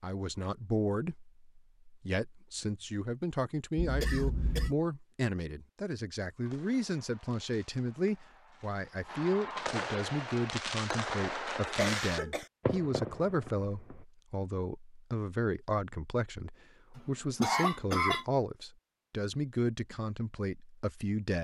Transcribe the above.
I was not bored. Yet, since you have been talking to me, I feel more animated. That is exactly the reason, said Planchet timidly, why I feel it does me good to contemplate a few dead. He was a clever fellow, although of a very odd complexion, which was the same color as your olives. Does me good to contemplate a few dead.